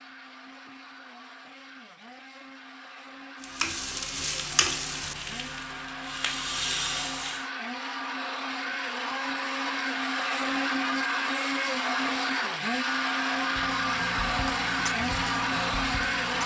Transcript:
(no speech)